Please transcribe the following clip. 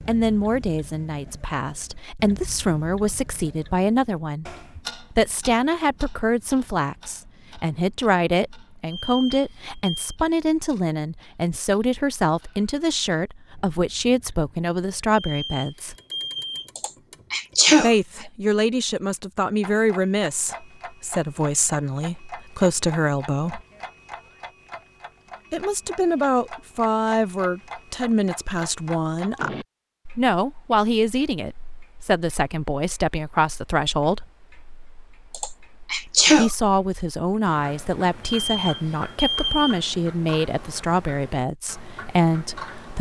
And then more days and nights passed, and this rumor was succeeded by another one, that Stana had procured some flax, and had dried it, and combed it, and spun it into linen, and sewed it herself into the shirt of which she had spoken over the strawberry beds. "Faith, your ladyship must have thought me very remiss," said a voice suddenly, close to her elbow. "It must have been about 5 or 10 minutes past 1. "No, while he is eating it," said the second boy, stepping across the threshold. He saw with his own eyes that Laptitza had not kept the promise she had made at the strawberry beds, and